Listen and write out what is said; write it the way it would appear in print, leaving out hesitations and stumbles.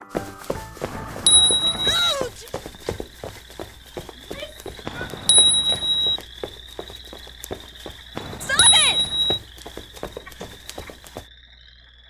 (no speech)